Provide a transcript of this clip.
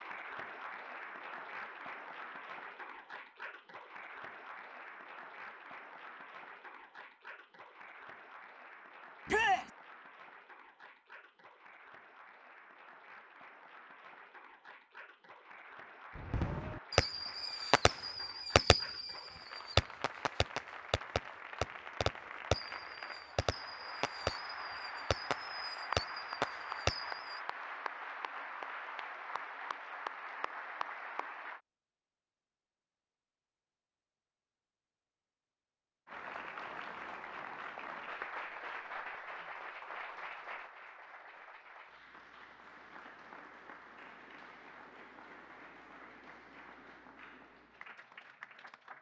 (no speech)